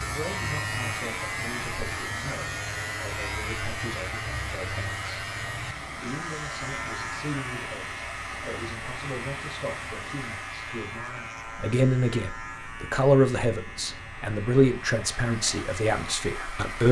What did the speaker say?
Well, not myself, but we just have to know. Although the countries are becoming their parents. The Indian summit was exceedingly hot, but it was impossible not to stop for a few minutes to admire. Again and again, the colour of the heavens and the brilliant transparency of the atmosphere are